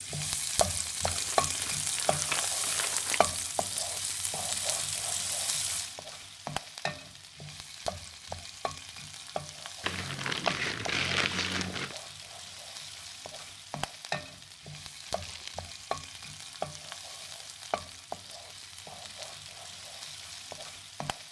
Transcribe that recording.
(no speech)